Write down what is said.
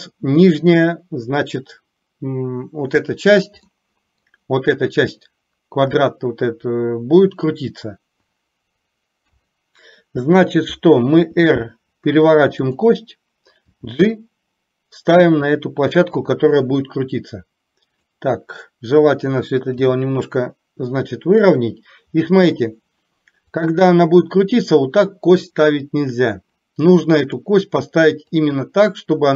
нижняя, значит, вот эта часть квадрата вот это будет крутиться. Значит, что мы R переворачиваем кость, G ставим на эту площадку, которая будет крутиться. Так, желательно все это дело немножко, значит, выровнять. И смотрите, когда она будет крутиться, вот так кость ставить нельзя. Нужно эту кость поставить именно так, чтобы она